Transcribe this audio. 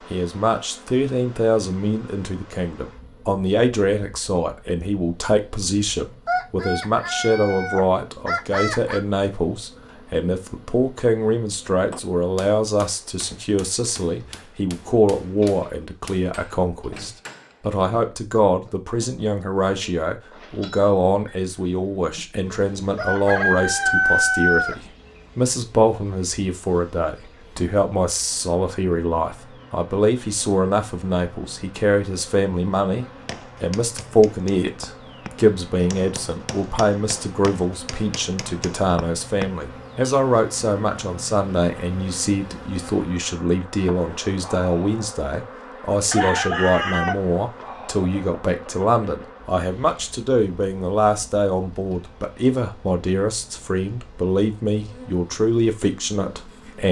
He has marched 13,000 men into the kingdom on the Adriatic side, and he will take possession with as much shadow of right of Gaeta and Naples, and if the poor king remonstrates or allows us to secure Sicily, he will call it war and declare a conquest. But I hope to God the present young Horatio will go on as we all wish, and transmit a long race to posterity. Mrs. Bolton is here for a day, to help my solitary life. I believe he saw enough of Naples. He carried his family money, and Mr. Falconet, Gibbs being absent, will pay Mr. Greville's pension to Gaetano's family. As I wrote so much on Sunday, and you said you thought you should leave Deal on Tuesday or Wednesday, I said I should write no more till you got back to London. I have much to do, being the last day on board, but ever, my dearest friend, believe me, your truly affectionate